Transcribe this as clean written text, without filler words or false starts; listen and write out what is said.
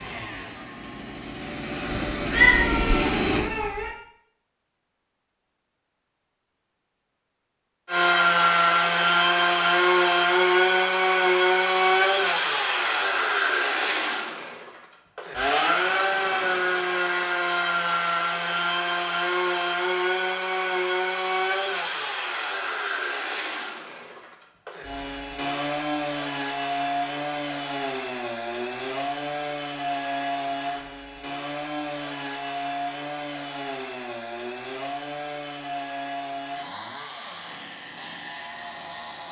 (no speech)